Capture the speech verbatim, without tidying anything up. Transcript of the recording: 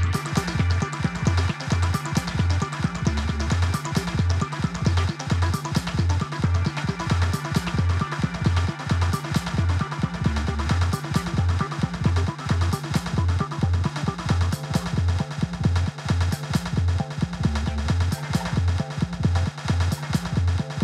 (no speech)